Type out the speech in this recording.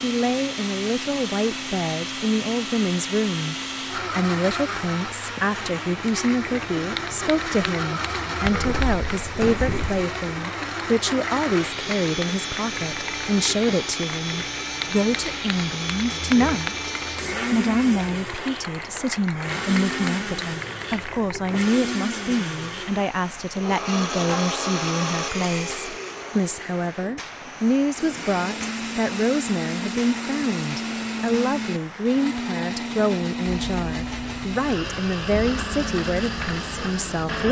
He lay in a little white bed in the old woman's room, and the little Prince, after he had eaten the cookie, spoke to him, and took out his favourite plaything, which he always carried in his pocket, and showed it to him. "Go to England to night?" Madame Mère repeated, sitting there and looking up at her. Of course I knew it must be you, and I asked her to let me go and receive you in her place. This, however, news was brought that rosemary had been found, a lovely green plant growing in a jar, right in the very city where the Prince himself lived.